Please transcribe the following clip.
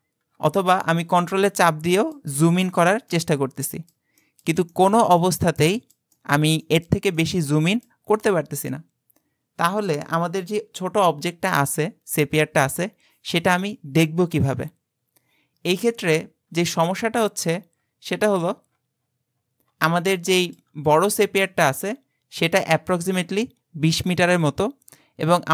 অথবা আমি কন্ট্রোলে চাপ দিয়েও জুম ইন করার চেষ্টা করতেছি, কিন্তু কোনো অবস্থাতেই আমি এর থেকে বেশি জুম ইন করতে পারতেছি না। তাহলে আমাদের যে ছোট অবজেক্টটা আছে, সেপিয়ারটা আছে, সেটা আমি দেখব কিভাবে? এই ক্ষেত্রে যে সমস্যাটা হচ্ছে সেটা হলো আমাদের যেই বড় সেপিয়ারটা আছে সেটা অ্যাপ্রক্সিমেটলি 20 মিটারের মতো, এবং